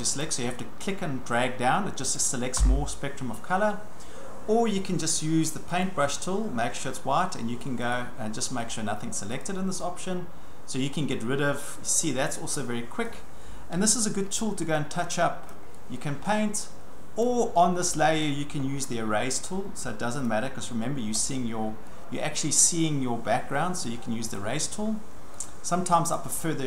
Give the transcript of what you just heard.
select, so you have to click and drag down. It just selects more spectrum of color. Or you can just use the paintbrush tool, make sure it's white, and you can go and just make sure nothing's selected in this option. So you can get rid of, see, that's also very quick. And this is a good tool to go and touch up. You can paint, or on this layer you can use the erase tool, so it doesn't matter, because remember you're actually seeing your background, so you can use the erase tool. Sometimes I prefer the